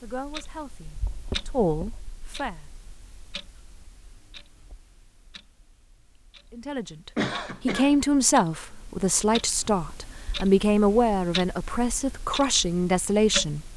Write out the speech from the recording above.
The girl was healthy, tall, fair, intelligent. He came to himself with a slight start and became aware of an oppressive, crushing desolation.